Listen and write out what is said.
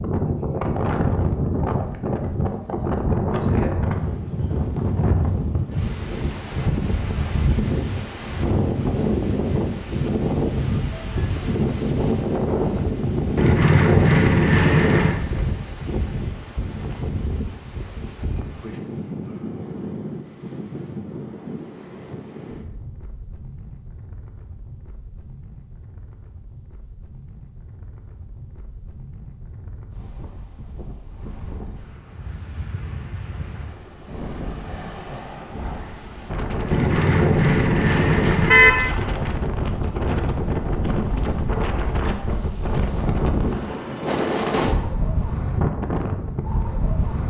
(no speech)